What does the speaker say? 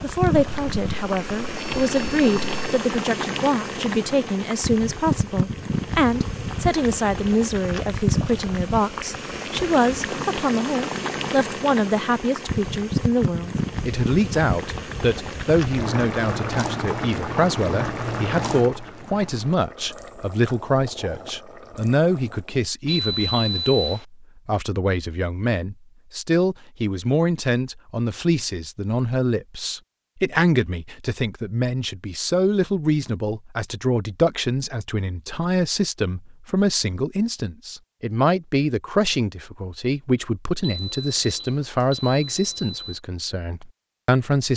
Before they parted, however, it was agreed that the projected block should be taken as soon as possible, and, setting aside the misery of his quitting their box, she was, upon the whole, left one of the happiest creatures in the world. It had leaked out that, though he was no doubt attached to Eva Crasweller, he had thought quite as much of Little Christchurch, and though he could kiss Eva behind the door, after the ways of young men, still he was more intent on the fleeces than on her lips. It angered me to think that men should be so little reasonable as to draw deductions as to an entire system from a single instance. It might be the crushing difficulty which would put an end to the system as far as my existence was concerned. San Francisco.